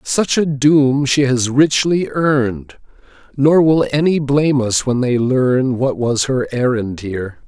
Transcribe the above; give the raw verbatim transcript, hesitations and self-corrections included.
Such a doom she has richly earned, nor will any blame us when they learn what was her errand here.